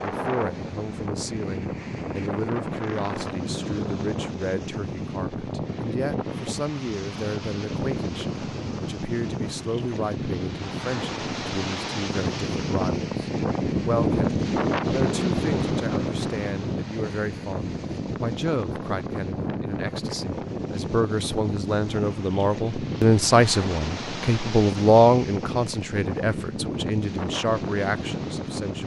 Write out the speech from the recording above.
A ferret hung from the ceiling, and a litter of curiosities strewed the rich red Turkey carpet. And yet, for some years, there had been an acquaintanceship, which appeared to be slowly ripening into a friendship between these two very different rivals. Well, Kennedy, there are 2 things which I understand that you are very fond of. By Jove, cried Kennedy, in an ecstasy, as Burger swung his lantern over the marble. An incisive one, capable of long and concentrated efforts which ended in sharp reactions of sensuality.